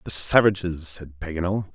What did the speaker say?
"The savages," said Paganel.